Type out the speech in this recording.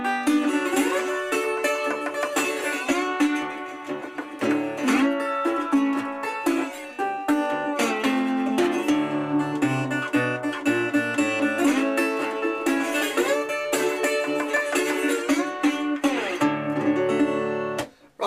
(no speech)